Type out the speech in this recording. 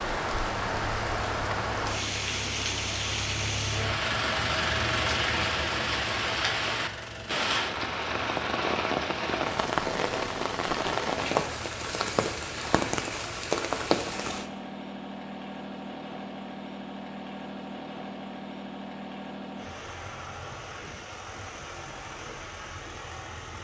(no speech)